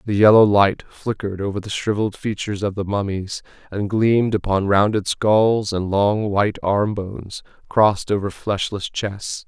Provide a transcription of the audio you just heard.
The yellow light flickered over the shriveled features of the mummies and gleamed upon rounded skulls and long white arm bones crossed over fleshless chests.